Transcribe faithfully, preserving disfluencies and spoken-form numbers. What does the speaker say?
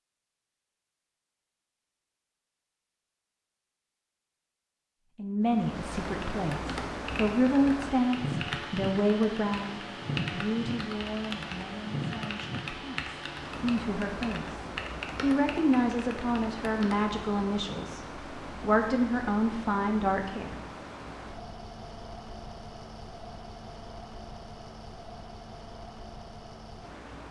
In many a secret place, the river would dance, their wayward brow, beauty wore man's sunshine into her face. He recognizes upon it her magical initials, worked in her own fine dark hair.